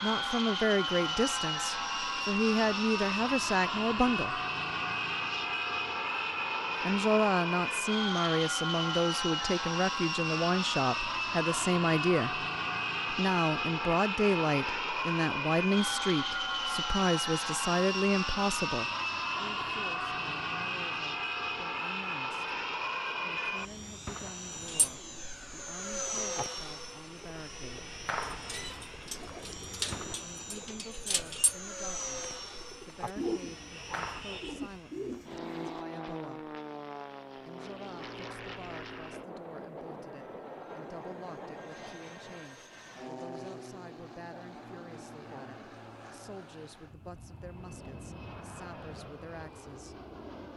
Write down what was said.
not from a very great distance, for he had neither haversack nor bundle. Enjolras, not seeing Marius among those who had taken refuge in the wine shop, had the same idea. Now, in broad daylight, in that widening street, surprise was decidedly impossible. Soldiers with the butts of their muskets, sappers with their axes.